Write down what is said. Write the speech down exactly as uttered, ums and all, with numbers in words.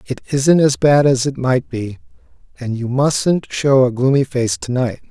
It isn't as bad as it might be, and you mustn't show a gloomy face tonight.